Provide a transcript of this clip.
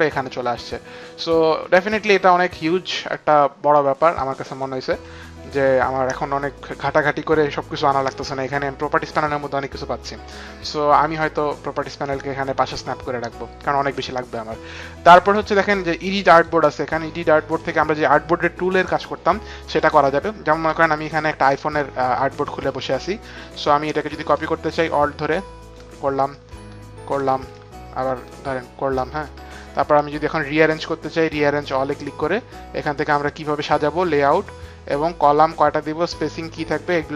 এখানে চলে আসছে। সো ডেফিনেটলি এটা অনেক হিউজ একটা বড় ব্যাপার আমার কাছে মনে হয়েছে, যে আমার এখন অনেক ঘাটাঘাটি করে সব কিছু আনা লাগতেছে না, এখানে আমি প্রপার্টিস প্যানেলের মধ্যে অনেক কিছু পাচ্ছি। সো আমি হয়তো প্রপার্টিস প্যানেলকে এখানে পাশে স্ন্যাপ করে রাখবো, কারণ অনেক বেশি লাগবে আমার। তারপর হচ্ছে দেখেন যে এডিট আর্টবোর্ড আছে, এখানে এডিট আর্টবোর্ড থেকে আমরা যে আর্টবোর্ডের টুলের কাজ করতাম সেটা করা যাবে। যেমন মনে করেন আমি এখানে একটা আইফোনের আর্টবোর্ড খুলে বসে আছি, সো আমি এটাকে যদি কপি করতে চাই অল্ট ধরে করলাম আবার ধরেন করলাম, হ্যাঁ। তারপর আমি যদি এখন রিঅ্যারেঞ্জ করতে চাই রিঅ্যারেঞ্জ অলে ক্লিক করে এখান থেকে আমরা কিভাবে সাজাবো লেআউট এবং কলাম কয়টা দিব, স্পেসিং কি থাকবে,